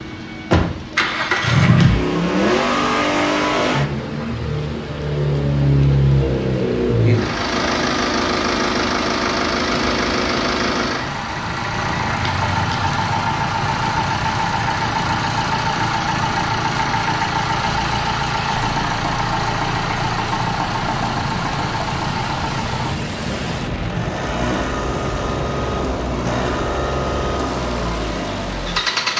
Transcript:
(no speech)